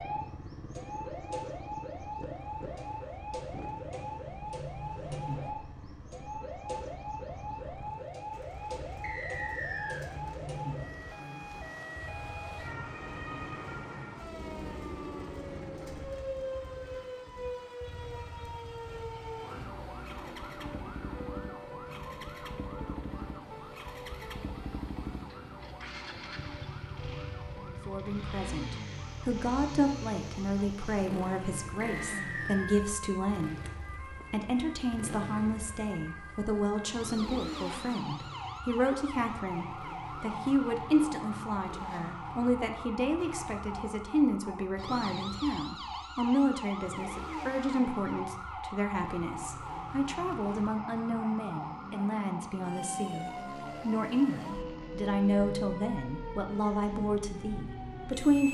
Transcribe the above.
Absorbing present, who God doth like and early pray more of his grace than gifts to lend, and entertains the harmless day with a well-chosen book or friend. He wrote to Catherine that he would instantly fly to her, only that he daily expected his attendance would be required in town, on military business of urgent importance to their happiness. I traveled among unknown men in lands beyond the sea, nor England did I know till then what love I bore to thee. Between